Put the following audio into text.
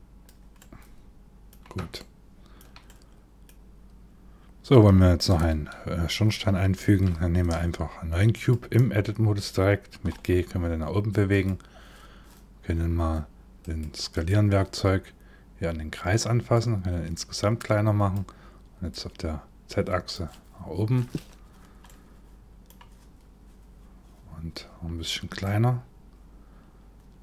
Gut. So, wollen wir jetzt noch einen Schornstein einfügen. Dann nehmen wir einfach einen neuen Cube im Edit-Modus direkt. Mit G können wir den nach oben bewegen. Können mal den Skalieren-Werkzeug hier an den Kreis anfassen. Können ihn insgesamt kleiner machen. Und jetzt auf der Z-Achse nach oben. Und ein bisschen kleiner.